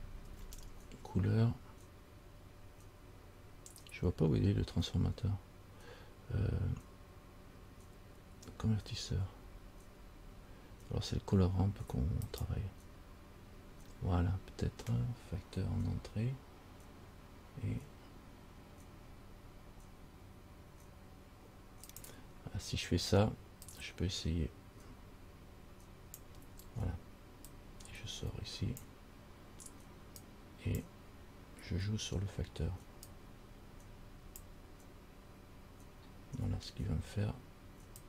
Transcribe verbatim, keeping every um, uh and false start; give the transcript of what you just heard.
Couleur. Je vois pas où il est le transformateur. Euh, convertisseur. Alors c'est le color ramp qu'on travaille. Voilà, peut-être facteur en entrée. Et voilà, si je fais ça, je peux essayer. Voilà. Et je sors ici. Et je joue sur le facteur. Voilà ce qu'il va me faire.